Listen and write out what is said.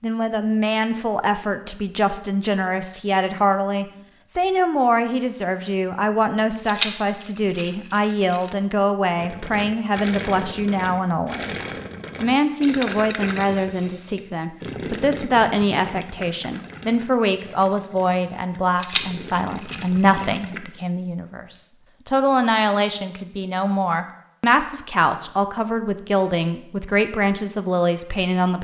Then with a manful effort to be just and generous, he added heartily, "Say no more, he deserves you. I want no sacrifice to duty. I yield and go away, praying heaven to bless you now and always." The man seemed to avoid them rather than to seek them, but this without any affectation. Then for weeks all was void and black and silent, and nothing became the universe. Total annihilation could be no more. A massive couch, all covered with gilding, with great branches of lilies painted on the